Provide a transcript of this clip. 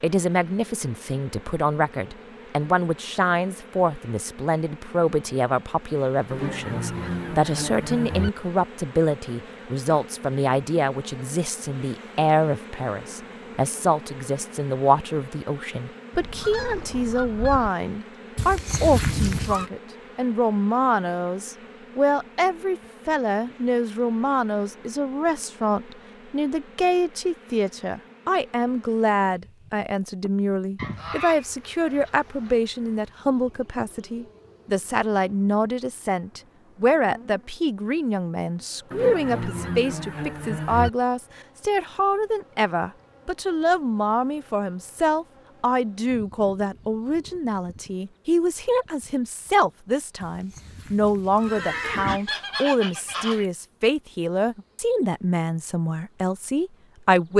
It is a magnificent thing to put on record, and one which shines forth in the splendid probity of our popular revolutions, that a certain incorruptibility results from the idea which exists in the air of Paris, as salt exists in the water of the ocean. But Chianti's a wine. I've often drunk it. And Romano's, well, every fella knows Romano's is a restaurant near the Gaiety Theatre. I am glad, I answered demurely, if I have secured your approbation in that humble capacity. The satellite nodded assent, whereat the pea-green young man, screwing up his face to fix his eyeglass, stared harder than ever. But to love Marmee for himself, I do call that originality. He was here as himself this time, no longer the Count or the mysterious faith healer. Seen that man somewhere, Elsie? I